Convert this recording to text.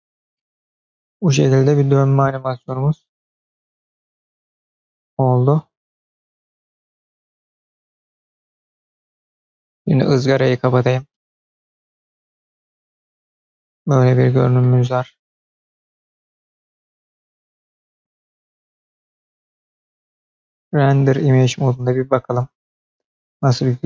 Bu şekilde bir dönme animasyonumuz oldu. Şimdi ızgarayı kapatayım. Böyle bir görünümümüz var. Render image modunda bir bakalım. Nasıl bir